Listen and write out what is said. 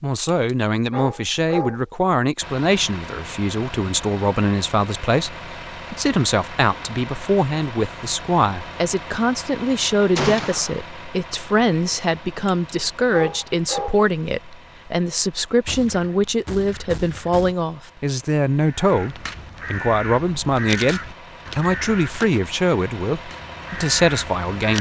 More so knowing that Montfichet would require an explanation of the refusal to install Robin in his father's place. He'd set himself out to be beforehand with the squire. As it constantly showed a deficit, its friends had become discouraged in supporting it, and the subscriptions on which it lived had been falling off. "Is there no toll?" inquired Robin, smiling again. "Am I truly free of Sherwood, Will?" To satisfy old Game